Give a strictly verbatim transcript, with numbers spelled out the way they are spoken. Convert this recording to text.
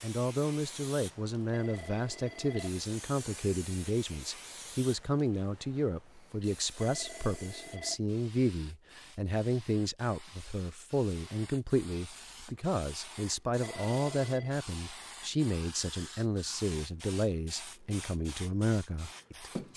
And although Mister Lake was a man of vast activities and complicated engagements, he was coming now to Europe for the express purpose of seeing Vivi and having things out with her fully and completely, because, in spite of all that had happened, she made such an endless series of delays in coming to America.